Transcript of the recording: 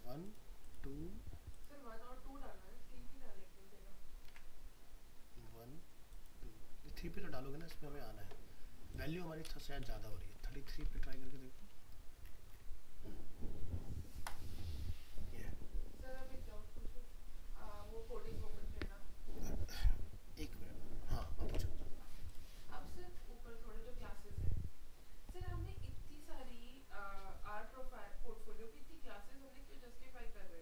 1 2 sir 1 और 2 डालना है, 3 भी डालेंगे देना 1 2 3 पे तो डालोगे ना, इसमें हमें आना है। वैल्यू हमारी शायद ज़्यादा हो रही है, 33 पे ट्राई करके देखो। सर अभी डाउट पूछो, वो कोडिंग ओपन करना 1 मिनट। हाँ अब पूछो। अब सर ऊपर थोड़े जो क्लासेस हैं सर, हमने इतनी सारी आर पोर्टफोलियो की इतनी क्लासेस हमने क्यों जस्टिफाई कर रहे